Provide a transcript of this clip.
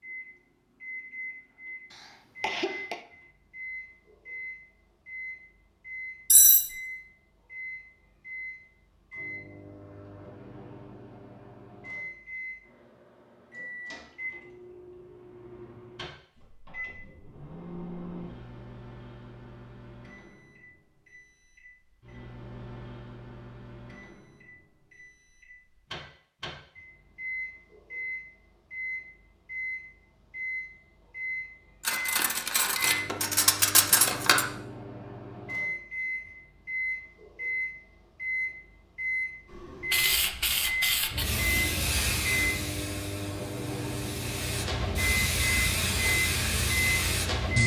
(no speech)